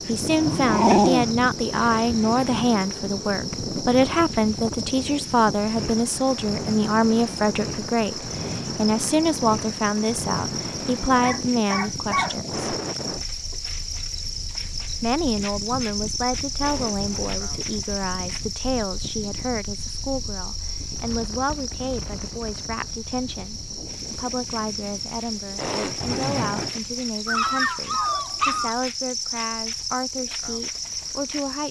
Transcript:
He soon found that he had not the eye nor the hand for the work, but it happened that the teacher's father had been a soldier in the army of Frederick the Great, and as soon as Walter found this out, he plied the man with questions. Many an old woman was led to tell the lame boy with the eager eyes the tales she had heard as a schoolgirl, and was well repaid by the boy's rapt attention. The Public Library of Edinburgh would go out into the neighboring country, to Salisbury Crags, Arthur's Seat, or to a height